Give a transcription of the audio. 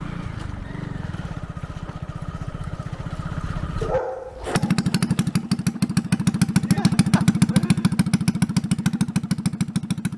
(no speech)